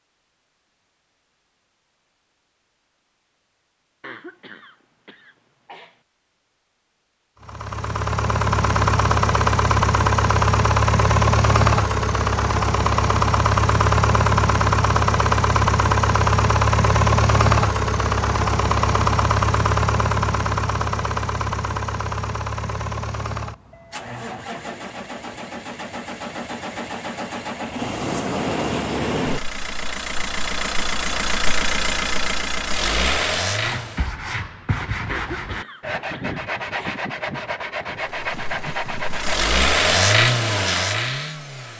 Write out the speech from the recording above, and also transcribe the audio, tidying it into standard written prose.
(no speech)